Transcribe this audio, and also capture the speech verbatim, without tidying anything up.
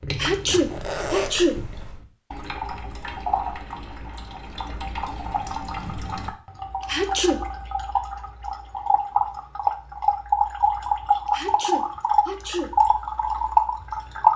Achoo! Achoo! Achoo! Achoo! Achoo!